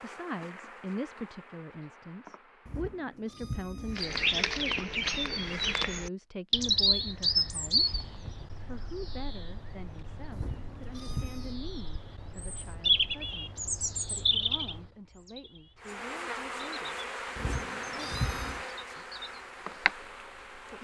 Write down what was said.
Besides, in this particular instance, would not Mr. Pendleton be especially interested in Mrs. Carew's taking the boy into her home? For who better than himself could understand the need of a child's presence? But it belonged until lately to a very old lady.